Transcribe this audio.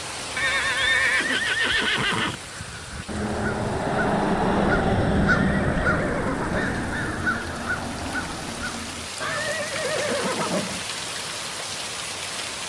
(no speech)